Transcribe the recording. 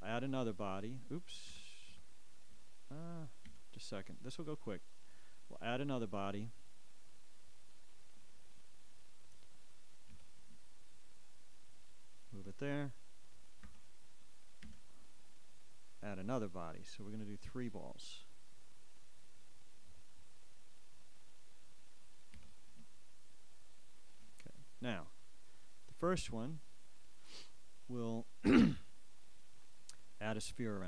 add another body. Oops. Just a second. This will go quick. We'll add another body. Move it there. Add another body. So we're going to do 3 balls. Okay. Now, the first one will add a sphere around.